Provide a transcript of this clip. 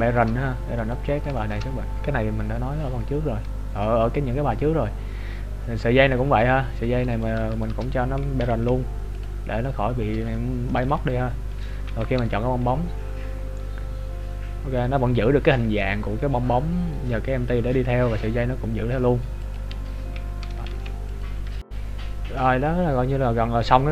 Errand ha, Errand object cái bài này các bạn. Cái này mình đã nói ở phần trước rồi. Ở những cái bài trước rồi. Sợi dây này cũng vậy ha, sợi dây này mà mình cũng cho nó Errand luôn để nó khỏi bị bay mất đi ha. Rồi khi mình chọn cái bong bóng, ok, nó vẫn giữ được cái hình dạng của cái bong bóng nhờ cái empty để đi theo, và sợi dây nó cũng giữ theo luôn. Rồi đó là coi như là gần là xong